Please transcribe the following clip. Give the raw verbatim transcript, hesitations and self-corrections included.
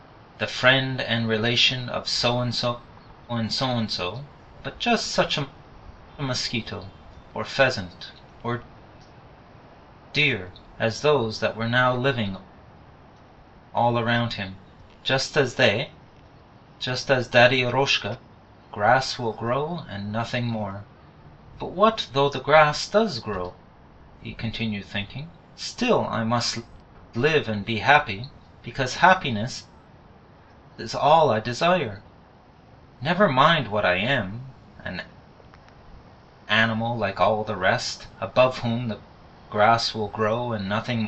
the friend and relation of so-and-so and so-and-so, but just such a mosquito, or pheasant, or deer as those that were now living all around him, just as they, just as Daddy Eroshka, grass will grow and nothing more. But what though the grass does grow, he continued thinking, still I must live and be happy, because happiness is all I desire. Never mind what I am, an animal like all the rest, above whom the grass will grow and nothing